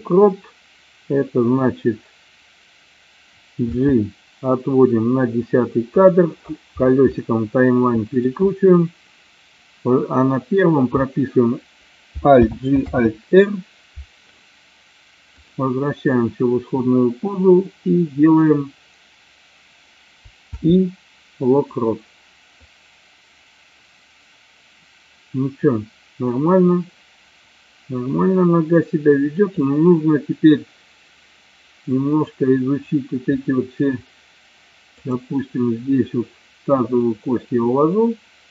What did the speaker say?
Crop, это значит G отводим на 10-й кадр, колесиком таймлайн перекручиваем, а на первом прописываем Alt-G, Alt-R, возвращаемся в исходную позу и делаем и локрот. Ну что, нормально. Нормально нога себя ведет, но нужно теперь немножко изучить вот эти вот все, допустим, здесь вот тазовую кость я уложил,